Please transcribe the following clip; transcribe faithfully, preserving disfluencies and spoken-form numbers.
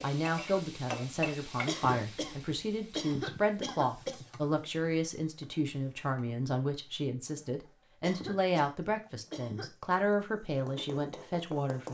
I now filled the kettle and set it upon the fire, and proceeded to spread the cloth, the luxurious institution of Charmian's on which she insisted, and to lay out the breakfast things. Clatter of her pail as she went to fetch water from